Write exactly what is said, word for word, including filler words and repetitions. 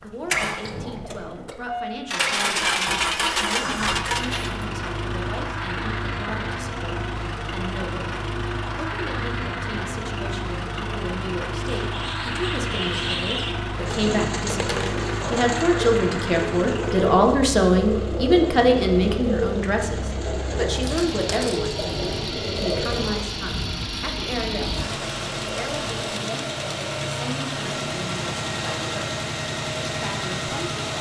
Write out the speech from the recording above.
The War of eighteen twelve brought financial challenges to their wife and infant daughter to support, and no work. Hoping that he could obtain a situation with an uncle in New York State, he took his family to Italy, but came back to support. He had four children to care for, did all her sewing, even cutting and making her own dresses. But she learned what everyone can do, to economize time. At the area,